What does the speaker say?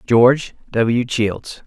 George W. Childs.